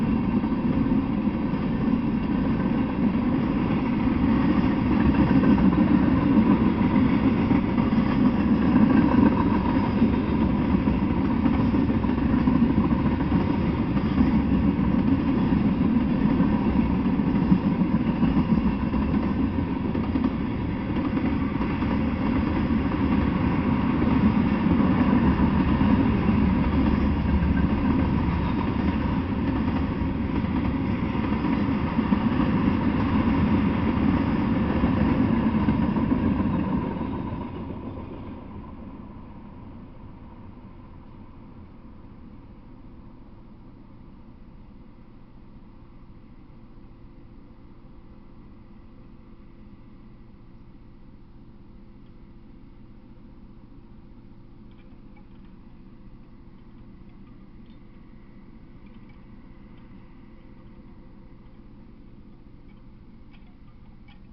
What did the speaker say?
(no speech)